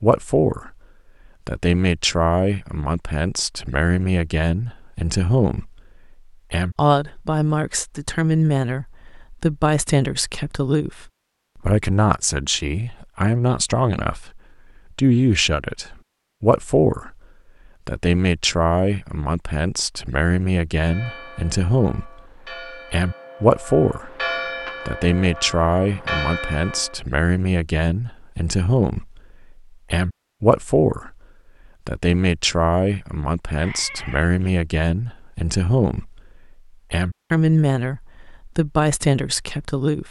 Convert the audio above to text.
What for? That they may try a month hence to marry me again? And to whom? Awed by Mark's determined manner, the bystanders kept aloof. But I cannot, said she. I am not strong enough. Do you shut it. What for? That they may try a month hence to marry me again? And to whom? What for? That they may try a month hence to marry me again? And to whom? What for? That they may try a month hence to marry me again? And to whom? Determined manner, the bystanders kept aloof.